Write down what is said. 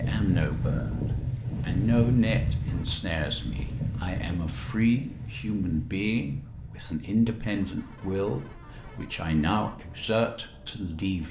am no bird, and no net ensnares me. I am a free human being with an independent will, which I now exert to leave